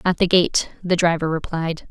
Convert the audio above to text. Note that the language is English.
"At the gate," the driver replied.